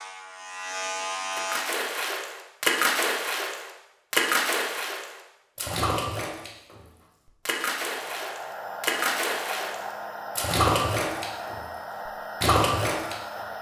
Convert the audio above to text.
(no speech)